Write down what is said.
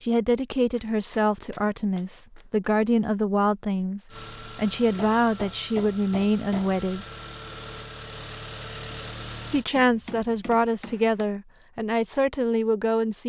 She had dedicated herself to Artemis, the guardian of the wild things, and she had vowed that she would remain unwedded. The chance that has brought us together, and I certainly will go and see